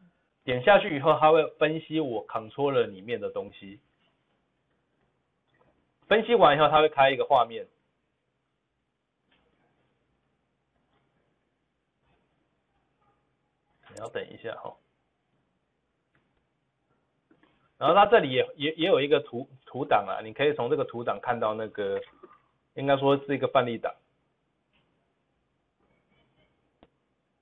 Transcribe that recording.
点下去以后，它会分析我 controller 里面的东西。分析完以后，它会开一个画面。你要等一下哈。然后它这里也有一个图档啊，你可以从这个图档看到那个，应该说是一个范例档。